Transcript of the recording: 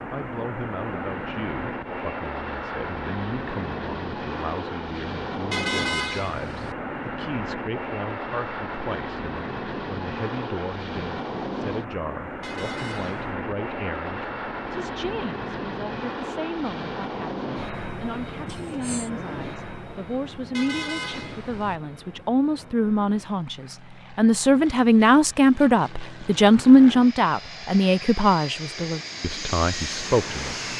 I blow him out about you, Buckaroo said, and then you come along with your lousy beer and doing over jibes. The key scraped round harshly twice, and when the heavy door had been set ajar, welcome light and bright airing. "'Tis James," was uttered at the same moment by Catherine, and on catching the young man's eyes, the horse was immediately checked with a violence which almost threw him on his haunches, and the servant having now scampered up, the gentleman jumped out, and the equipage was delivered. This time he spoke to them.